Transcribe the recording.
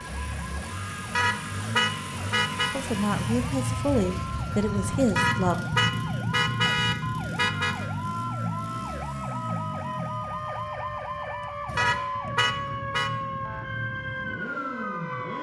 Did not realize fully that it was his love.